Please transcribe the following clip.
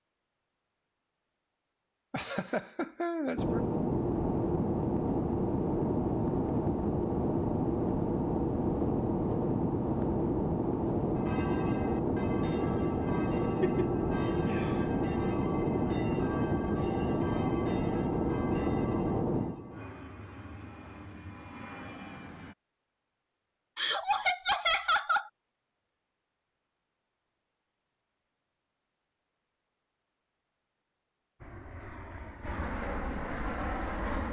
That's perfect.